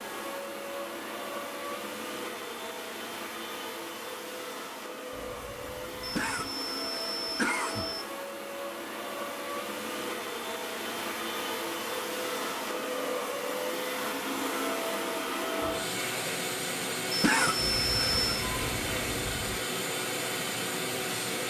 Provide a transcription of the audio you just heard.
(no speech)